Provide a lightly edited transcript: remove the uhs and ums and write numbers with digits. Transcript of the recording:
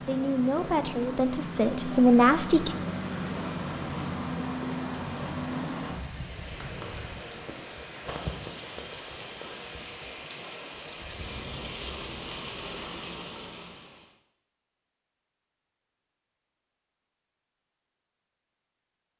They knew no better than to sit in the nasty